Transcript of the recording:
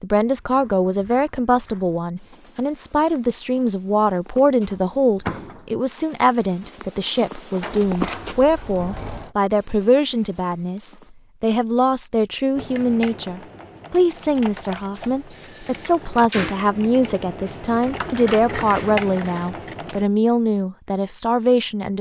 The Brenda's cargo was a very combustible one, and in spite of the streams of water poured into the hold, it was soon evident that the ship was doomed. Wherefore, by their perversion to badness, they have lost their true human nature. Please sing, Mr. Hoffman. It's so pleasant to have music at this time. Did their part readily now, but Emil knew that if starvation and